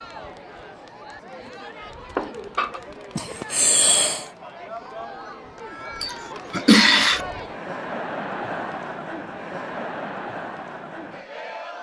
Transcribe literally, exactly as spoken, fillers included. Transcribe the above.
(no speech)